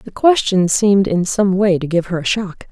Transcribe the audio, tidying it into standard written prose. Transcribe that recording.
The question seemed in some way to give her a shock.